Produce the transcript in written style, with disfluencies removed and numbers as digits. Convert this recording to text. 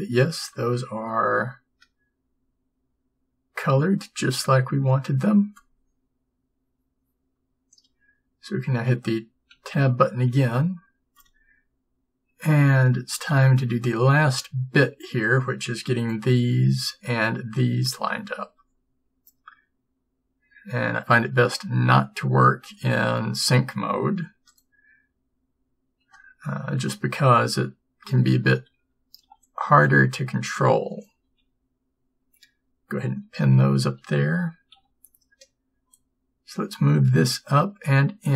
Yes, those are colored just like we wanted them. So we can now hit the tab button again. And it's time to do the last bit here, which is getting these and these lined up. And I find it best not to work in sync mode, just because it can be a bit harder to control. Go ahead and pin those up there. So let's move this up and in.